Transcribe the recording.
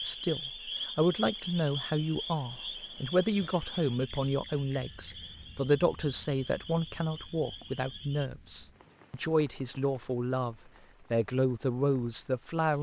Still, I would like to know how you are, and whether you got home upon your own legs, for the doctors say that one cannot walk without nerves." Enjoyed his lawful love, there glow the rose, the flower